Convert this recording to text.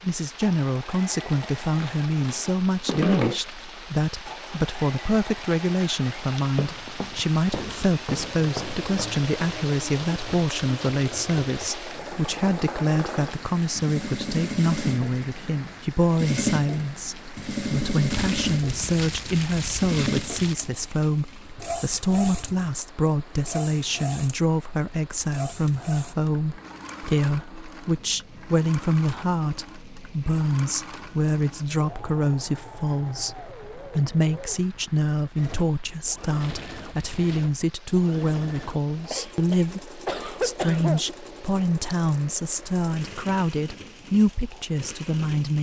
Mrs. General consequently found her means so much diminished that, but for the perfect regulation of her mind, she might have felt disposed to question the accuracy of that portion of the late service which had declared that the commissary could take nothing away with him. She bore in silence, but when passion surged in her soul with ceaseless foam, the storm at last brought desolation and drove her exiled from her home, here, which, welling from the heart, burns where its drop corrosive falls, and makes each nerve in torture start at feelings it too well recalls. To live, strange, foreign towns astir and crowded, new pictures to the mind